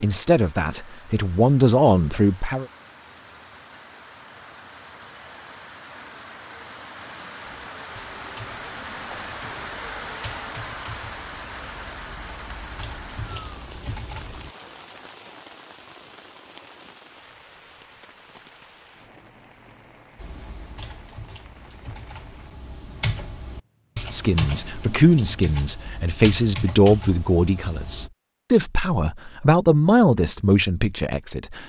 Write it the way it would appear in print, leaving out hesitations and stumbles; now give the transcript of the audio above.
Instead of that, it wanders on through skins, raccoon skins, and faces bedaubed with gaudy colors. Power about the mildest motion picture exit